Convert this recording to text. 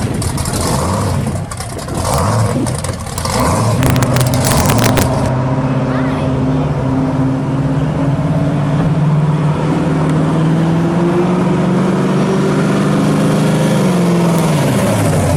(no speech)